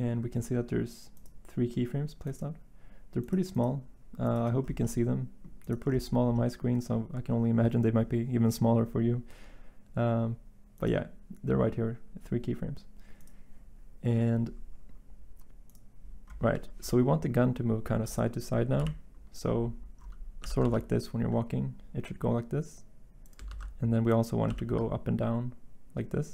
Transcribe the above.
And we can see that there's 3 keyframes placed out. They're pretty small. I hope you can see them. They're pretty small on my screen, so I can only imagine they might be even smaller for you. But yeah, they're right here, 3 keyframes. And right, so we want the gun to move kind of side to side now. So sort of like this when you're walking, it should go like this. And then we also want it to go up and down like this.